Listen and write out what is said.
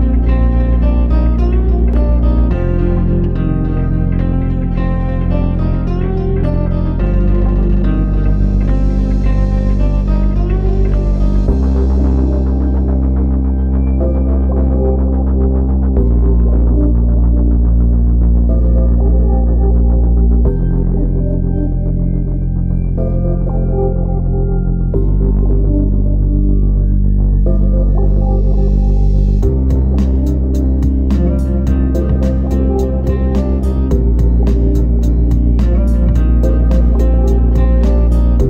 (no speech)